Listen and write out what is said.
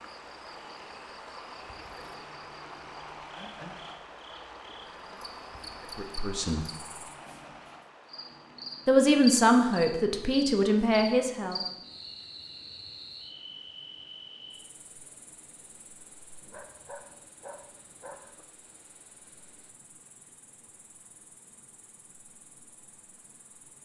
Person. There was even some hope that Peter would impair his health.